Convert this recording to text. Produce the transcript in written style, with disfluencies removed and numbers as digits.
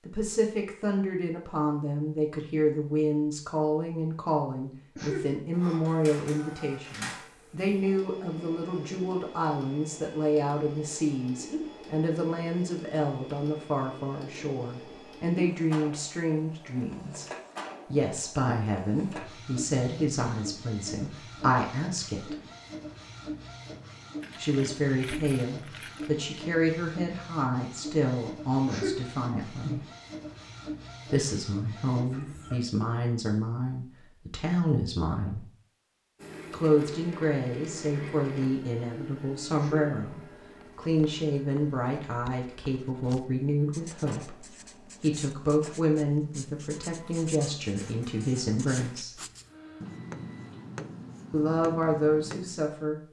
The Pacific thundered in upon them. They could hear the winds calling and calling with an immemorial invitation. They knew of the little jeweled islands that lay out in the seas, and of the lands of eld on the far, far shore. And they dreamed strange dreams. Yes, by heaven, he said, his eyes blazing, I ask it. She was very pale, but she carried her head high, still almost defiantly. This is my home. These mines are mine. The town is mine. Clothed in gray, save for the inevitable sombrero, clean-shaven, bright-eyed, capable, renewed with hope, he took both women with a protecting gesture into his embrace. Love are those who suffer,